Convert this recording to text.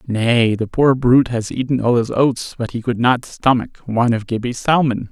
Nay, the poor brute has eaten all his oats, but he could not stomach one of Gibbey's salmon.